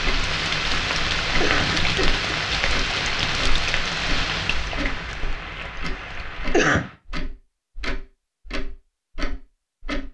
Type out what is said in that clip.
(no speech)